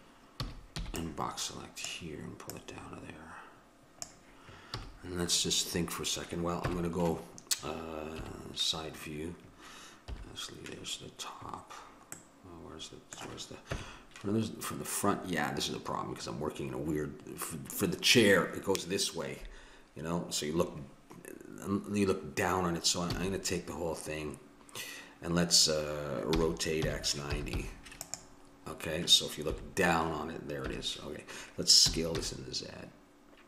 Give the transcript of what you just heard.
and box select here and pull it down to there. And let's just think for a second. Well, I'm going to go side view. Actually, there's the top. Oh, where's the from the front? Yeah, this is a problem because I'm working in a weird. For the chair, it goes this way, you know. So you look down on it. So I'm going to take the whole thing, and let's rotate X90. Okay, so if you look down on it, there it is. Okay, let's scale this into Z.